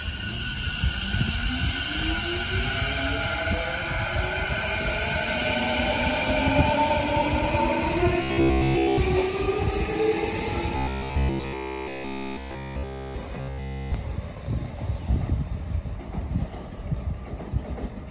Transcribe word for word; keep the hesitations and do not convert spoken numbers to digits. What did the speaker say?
(no speech)